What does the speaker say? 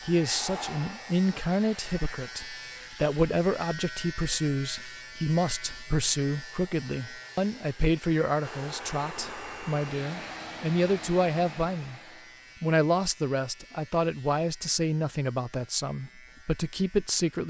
He is such an incarnate hypocrite, that whatever object he pursues, he must pursue crookedly. One I paid for your articles, Trot, my dear, and the other 2 I have by me. When I lost the rest, I thought it wise to say nothing about that sum, but to keep it secretly